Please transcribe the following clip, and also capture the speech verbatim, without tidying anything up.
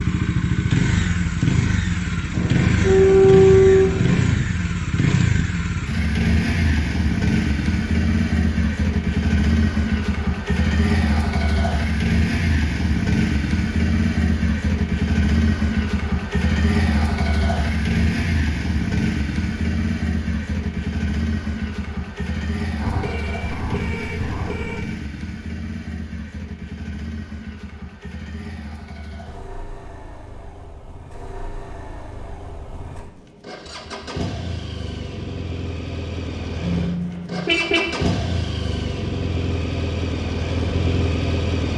Beep, beep.